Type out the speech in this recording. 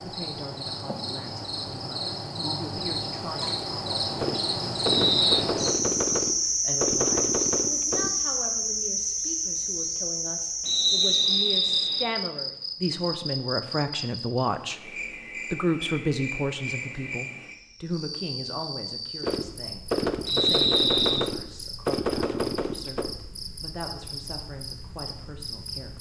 page over the whole landscape. You're weird to try it. And it was not, however, the mere speakers who were killing us. It was the mere stammerers. These horsemen were a fraction of the watch. The groups were busy portions of the people, to whom a king is always a curious thing. The same for the monsters, a corrupt servant. But that was from sufferings of quite a personal character.